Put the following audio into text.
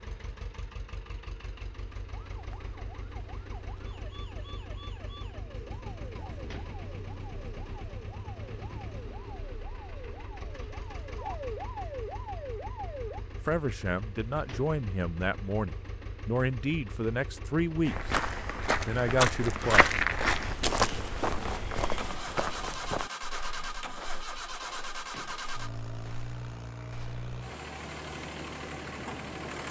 Feversham did not join him that morning, nor indeed for the next 3 weeks. Then I got you to play.